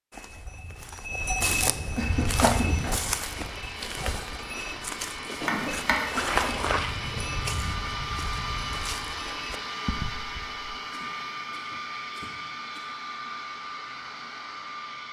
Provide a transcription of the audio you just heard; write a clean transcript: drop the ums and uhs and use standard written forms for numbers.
(no speech)